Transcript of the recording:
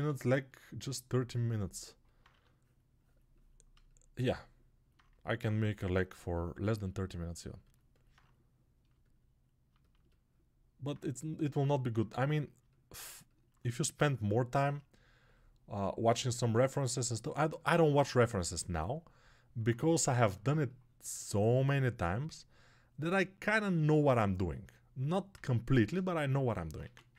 minutes, like just 30 minutes. Yeah, I can make a leg for less than 30 minutes even. But it will not be good. I mean, if you spend more time watching some references and stuff, I don't watch references now because I have done it so many times that I kind of know what I'm doing. Not completely, but I know what I'm doing.